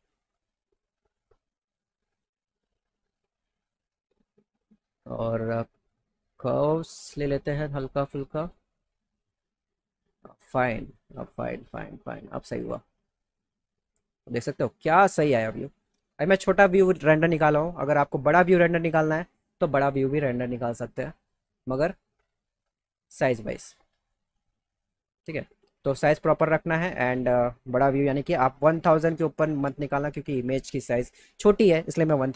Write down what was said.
और कर्व्स ले लेते हैं हल्का फुल्का। फाइन, अब फाइन फाइन फाइन, अब सही हुआ। देख सकते हो क्या सही आया व्यू। अभी मैं छोटा व्यू रेंडर निकाला हूँ, अगर आपको बड़ा व्यू रेंडर निकालना है तो बड़ा व्यू भी रेंडर निकाल सकते हैं, मगर साइज वाइज, ठीक है। तो साइज प्रॉपर रखना है एंड बड़ा व्यू यानी कि आप 1000 के ऊपर मत निकालना, क्योंकि इमेज की साइज छोटी है इसलिए मैं